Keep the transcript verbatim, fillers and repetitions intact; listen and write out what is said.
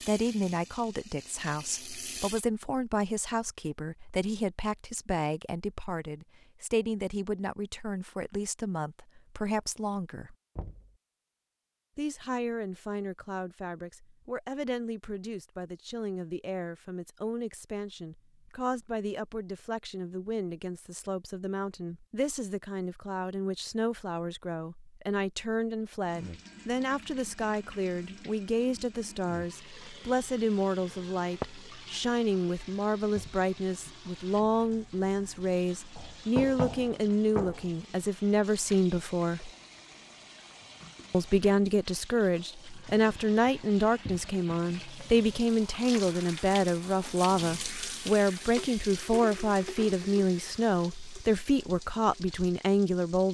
That evening I called at Dick's house, but was informed by his housekeeper that he had packed his bag and departed, stating that he would not return for at least a month, perhaps longer. These higher and finer cloud fabrics were evidently produced by the chilling of the air from its own expansion, caused by the upward deflection of the wind against the slopes of the mountain. This is the kind of cloud in which snow flowers grow, and I turned and fled. Then after the sky cleared, we gazed at the stars, blessed immortals of light, shining with marvelous brightness, with long lance rays, near-looking and new-looking, as if never seen before. Began to get discouraged, and after night and darkness came on, they became entangled in a bed of rough lava, where, breaking through four or five feet of mealy snow, their feet were caught between angular boulders.